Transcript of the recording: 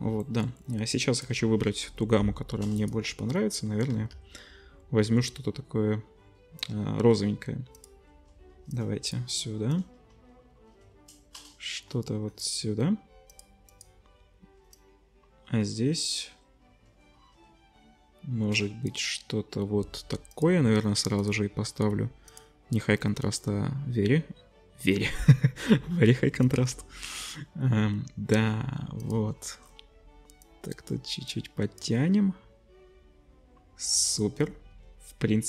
Вот, да. А сейчас я хочу выбрать ту гамму, которая мне больше понравится. Наверное, возьму что-то такое розовенькое. Давайте сюда. Что-то вот сюда. А здесь может быть что-то вот такое. Наверное, сразу же и поставлю не high contrast, а very high contrast. Да, вот. Так, тут чуть-чуть подтянем. Супер. В принципе.